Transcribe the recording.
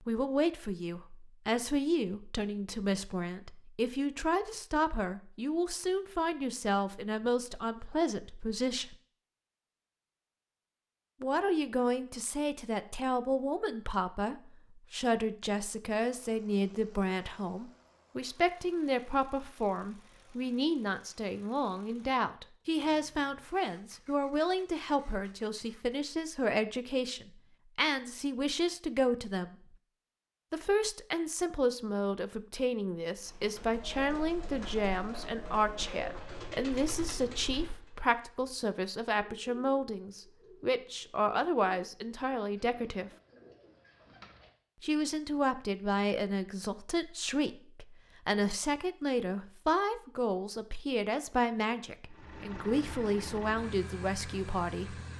We will wait for you. As for you," turning to Miss Brand, "if you try to stop her, you will soon find yourself in a most unpleasant position." "What are you going to say to that terrible woman, Papa?" shuddered Jessica as they neared the Brand home. Respecting their proper form, we need not stay long in doubt. She has found friends who are willing to help her until she finishes her education, and she wishes to go to them. The first and simplest mode of obtaining this is by channeling the jambs and archhead, and this is the chief practical service of aperture moldings, which are otherwise entirely decorative. She was interrupted by an exultant shriek, and a second later 5 gulls appeared as by magic and gleefully surrounded the rescue party.